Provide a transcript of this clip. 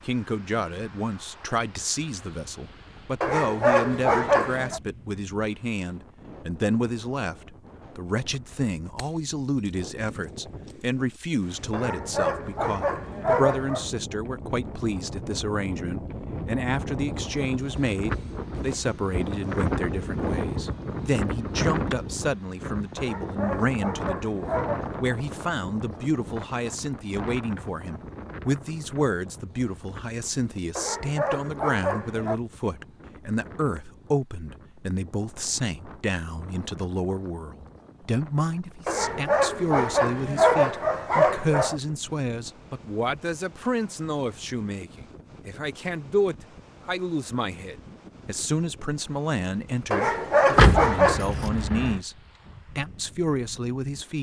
King Kojata at once tried to seize the vessel, but though he endeavored to grasp it with his right hand and then with his left, the wretched thing always eluded his efforts and refused to let itself be caught. The brother and sister were quite pleased at this arrangement, and after the exchange was made, they separated and went their different ways. Then he jumped up suddenly from the table and ran to the door, where he found the beautiful Hyacinthia waiting for him. With these words, the beautiful Hyacinthia stamped on the ground with her little foot, and the earth opened, and they both sank down into the lower world. Don't mind if he stamps furiously with his feet and curses and swears. But what does a prince know of shoemaking? If I can't do it, I lose my head. As soon as Prince Milan entered, he threw himself on his knees, stamps furiously with his feet,